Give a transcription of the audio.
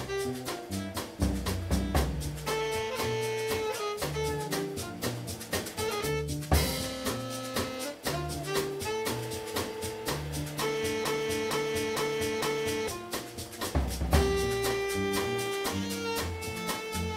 (no speech)